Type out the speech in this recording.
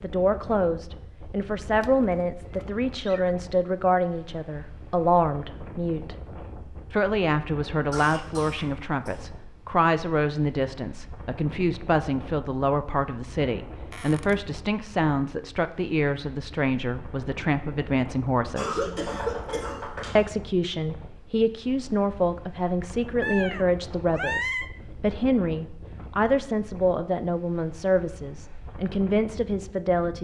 The door closed, and for several minutes the three children stood regarding each other, alarmed, mute. Shortly after was heard a loud flourishing of trumpets. Cries arose in the distance. A confused buzzing filled the lower part of the city, and the first distinct sounds that struck the ears of the stranger was the tramp of advancing horses. Execution. He accused Norfolk of having secretly encouraged the rebels, but Henry, either sensible of that nobleman's services and convinced of his fidelity